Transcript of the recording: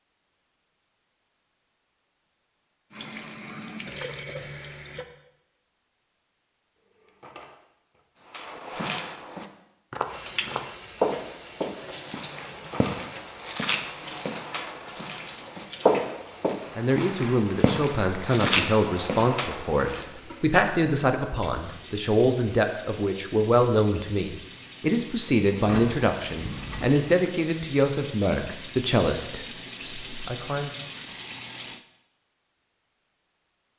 And there is a rumor that Chopin cannot be held responsible for it. We passed near the side of a pond, the shoals and depth of which were well known to me. It is preceded by an introduction, and is dedicated to Joseph Merk, the cellist. I climbed